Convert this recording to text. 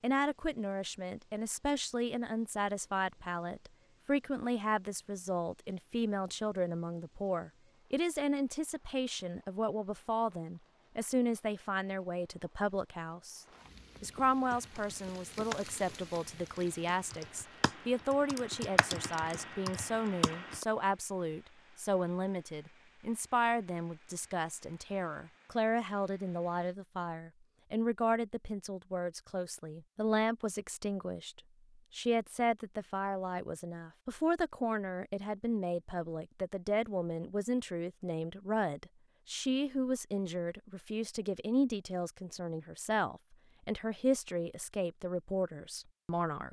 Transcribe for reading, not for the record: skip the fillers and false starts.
Inadequate nourishment, and especially an unsatisfied palate, frequently have this result in female children among the poor. It is an anticipation of what will befall them as soon as they find their way to the public house. As Cromwell's person was little acceptable to the ecclesiastics, the authority which he exercised being so new, so absolute, so unlimited, inspired them with disgust and terror. Clara held it in the light of the fire, and regarded the penciled words closely. The lamp was extinguished. She had said that the firelight was enough. Before the coroner, it had been made public that the dead woman was in truth named Rudd. She who was injured refused to give any details concerning herself, and her history escaped the reporters. Monarch.